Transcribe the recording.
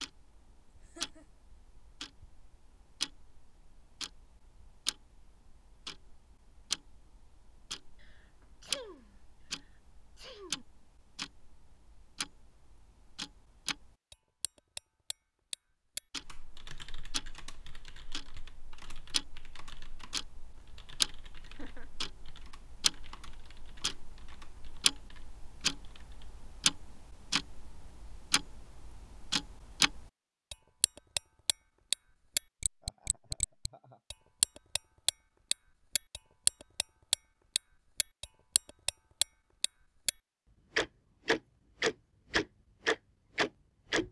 (no speech)